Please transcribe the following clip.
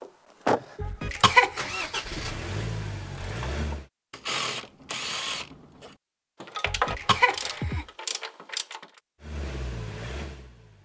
(no speech)